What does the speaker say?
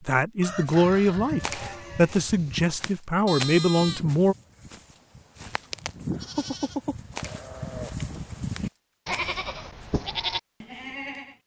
That is the glory of life, that the suggestive power may belong to more.